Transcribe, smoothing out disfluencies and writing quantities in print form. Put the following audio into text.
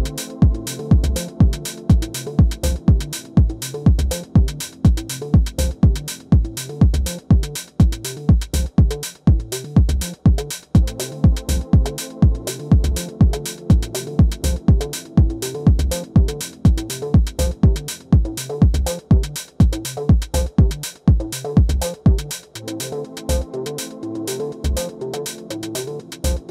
(no speech)